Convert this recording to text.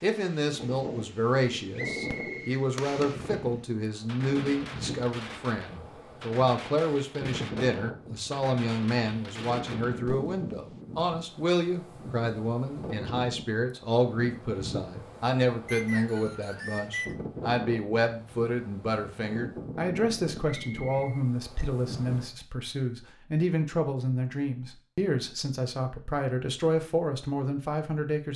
If in this Milt was veracious, he was rather fickle to his newly discovered friend. For while Claire was finishing dinner, a solemn young man was watching her through a window. "Honest, will you?" cried the woman, in high spirits, all grief put aside. "I never could mingle with that bunch. I'd be web-footed and butter-fingered." I address this question to all whom this pitiless nemesis pursues, and even troubles in their dreams. Years since I saw a proprietor destroy a forest more than 500 acres